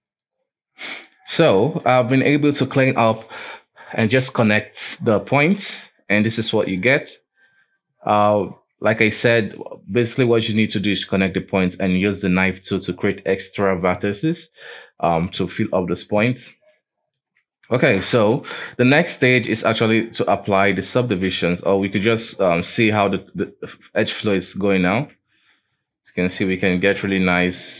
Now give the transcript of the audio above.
So I've been able to clean up and just connect the points, and this is what you get. Like I said, basically what you need to do is connect the points and use the knife tool to create extra vertices to fill up those points. Okay, so the next stage is actually to apply the subdivisions, or we could just see how the edge flow is going now. You can see we can get really nice